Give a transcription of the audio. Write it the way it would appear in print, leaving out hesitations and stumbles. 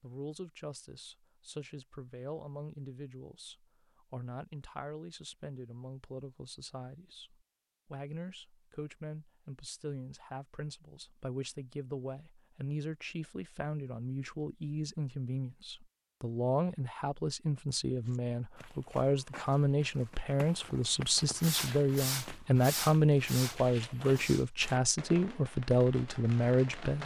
The rules of justice, such as prevail among individuals, are not entirely suspended among political societies. Wagoners, coachmen, and postilions have principles by which they give the way, and these are chiefly founded on mutual ease and convenience. The long and hapless infancy of man requires the combination of parents for the subsistence of their young, and that combination requires the virtue of chastity or fidelity to the marriage bed.